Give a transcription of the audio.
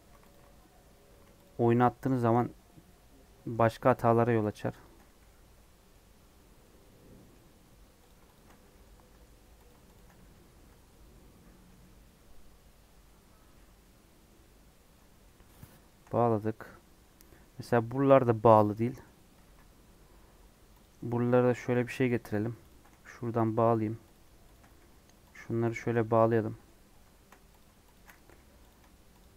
oynattığınız zaman başka hatalara yol açar. Bağladık. Mesela buralar da bağlı değil. Buralara da şöyle bir şey getirelim. Şuradan bağlayayım. Şunları şöyle bağlayalım.